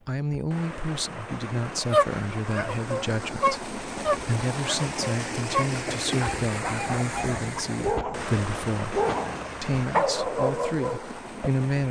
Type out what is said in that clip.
I am the only person who did not suffer under that heavy judgment, and ever since I have continued to serve God with more fervency than before. Tammuz, all three, in a manner